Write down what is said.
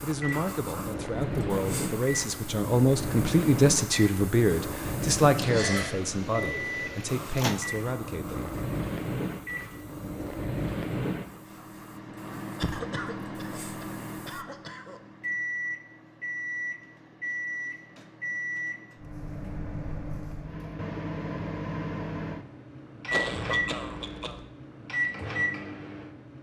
It is remarkable that throughout the world, the races which are almost completely destitute of a beard dislike hairs on the face and body, and take pains to eradicate them.